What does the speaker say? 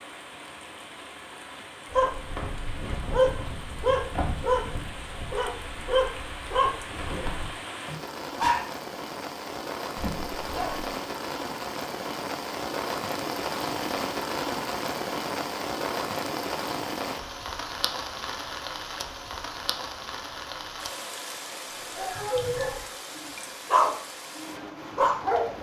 (no speech)